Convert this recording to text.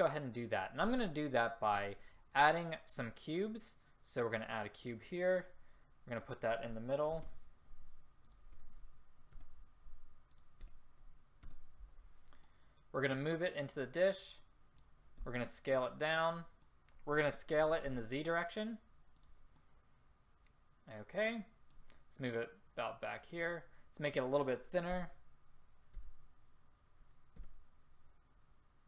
go ahead and do that. And I'm going to do that by adding some cubes. So we're going to add a cube here. We're going to put that in the middle. We're going to move it into the dish. We're going to scale it down. We're going to scale it in the Z direction. Okay. Let's move it about back here. Let's make it a little bit thinner.